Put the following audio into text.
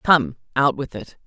Come, out with it.